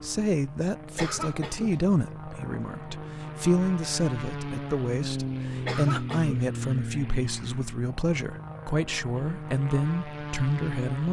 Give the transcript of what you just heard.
"Say, that fits like a T, don't it?" he remarked, feeling the set of it at the waist and eyeing it from a few paces with real pleasure. "Quite sure?" And then turned her head and looked.